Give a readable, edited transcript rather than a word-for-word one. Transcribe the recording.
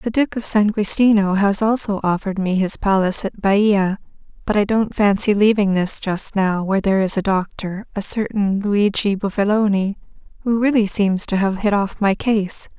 The Duke of San Cristino has also offered me his palace at Bahia, but I don't fancy leaving this just now, where there is a doctor, a certain Luigi Buffaloni, who really seems to have hit off my case.